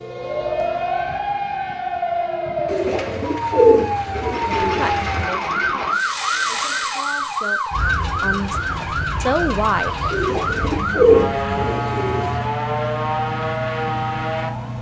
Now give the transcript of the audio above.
So wide.